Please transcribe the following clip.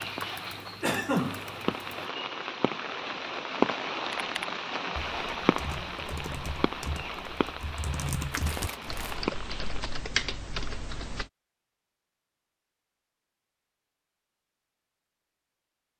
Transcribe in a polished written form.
(no speech)